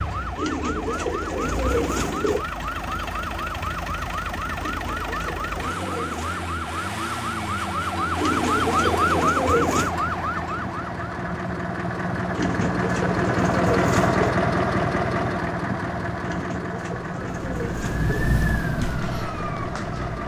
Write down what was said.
(no speech)